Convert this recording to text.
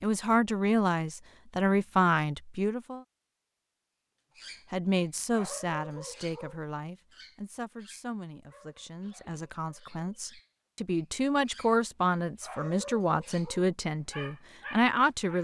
It was hard to realize that a refined, beautiful had made so sad a mistake of her life and suffered so many afflictions as a consequence. To be too much correspondence for Mr. Watson to attend to, and I ought to